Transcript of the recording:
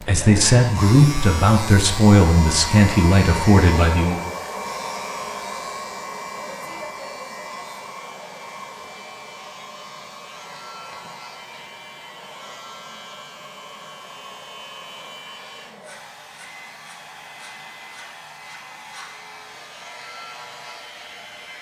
as they sat grouped about their spoil in the scanty light afforded by the